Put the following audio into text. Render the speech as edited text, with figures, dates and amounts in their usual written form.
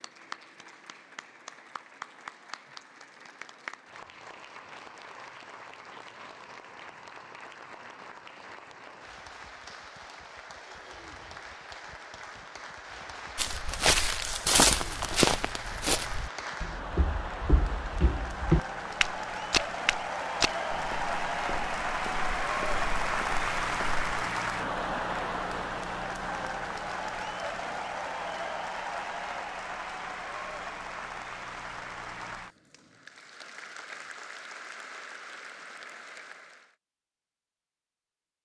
(no speech)